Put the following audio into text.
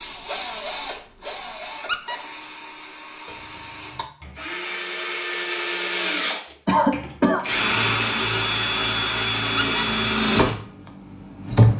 (no speech)